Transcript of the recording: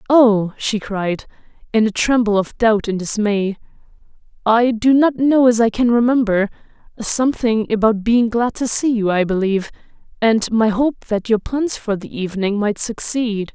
"Oh," she cried, in a tremble of doubt and dismay. "I do not know as I can remember. Something about being glad to see you, I believe, and my hope that your plans for the evening might succeed."